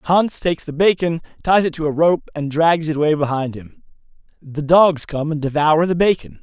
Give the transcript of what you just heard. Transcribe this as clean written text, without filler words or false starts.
Hans takes the bacon, ties it to a rope, and drags it away behind him. The dogs come and devour the bacon.